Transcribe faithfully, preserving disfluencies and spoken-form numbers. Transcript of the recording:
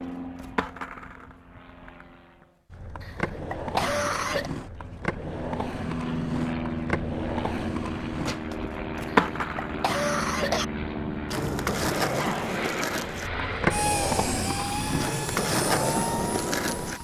(no speech)